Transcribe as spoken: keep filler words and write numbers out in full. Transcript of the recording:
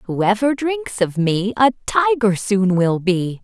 Whoever drinks of me, a tiger soon will be.